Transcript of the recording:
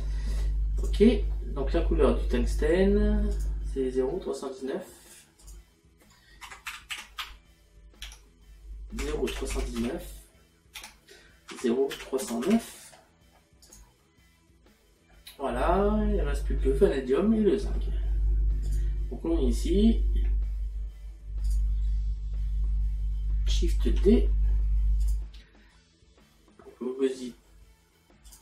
Ok, donc la couleur du tungstène, c'est 0,319. 0,319. 0,309. Voilà, il ne reste plus que le vanadium et le zinc. Donc on est ici. Shift D.